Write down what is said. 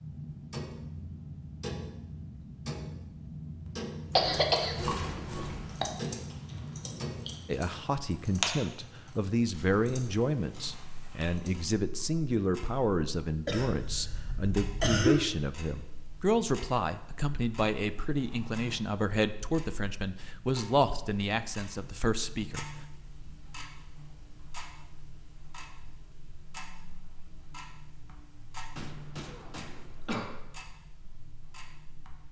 A haughty contempt of these very enjoyments, and exhibit singular powers of endurance under privation of them. Girl's reply, accompanied by a pretty inclination of her head toward the Frenchman, was lost in the accents of the first speaker.